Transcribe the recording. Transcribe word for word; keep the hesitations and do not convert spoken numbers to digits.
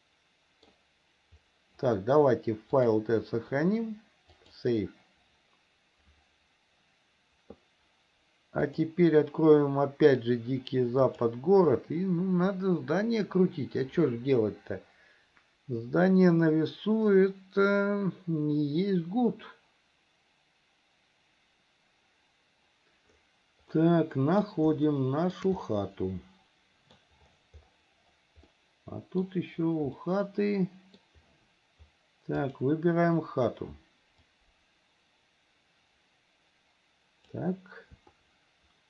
Так, давайте файл этот сохраним. Save. А теперь откроем опять же Дикий Запад город. И ну, надо здание крутить. А что же делать-то? Здание на весу это не есть гуд. Так, находим нашу хату. А тут еще у хаты. Так, выбираем хату. Так.